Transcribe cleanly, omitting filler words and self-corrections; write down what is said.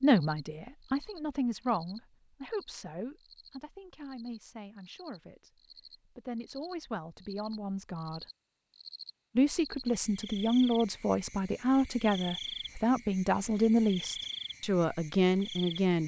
No, my dear, I think nothing is wrong. I hope so, and I think I may say I'm sure of it. But then it's always well to be on one's guard. Lucy could listen to the young lord's voice by the hour together without being dazzled in the least. To her again and again